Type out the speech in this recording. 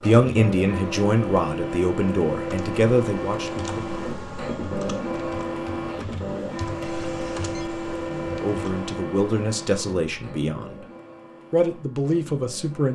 The young Indian had joined Rod at the open door, and together they watched me over into the wilderness desolation beyond. Read the belief of a